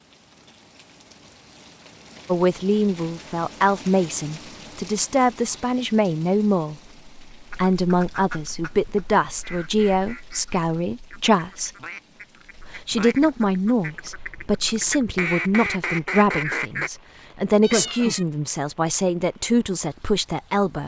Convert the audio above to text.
With Leanwulf fell Elf Mason to disturb the Spanish Main no more, and among others who bit the dust were Geo, Scowry, Chas. She did not mind noise, but she simply would not have them grabbing things, and then excusing themselves by saying that Tootles had pushed their elbow.